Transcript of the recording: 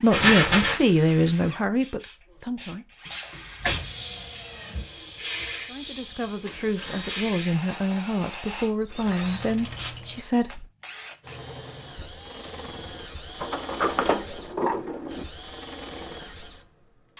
Not yet. I see there is no hurry, but sometime. Trying to discover the truth as it was in her own heart before replying, then she said,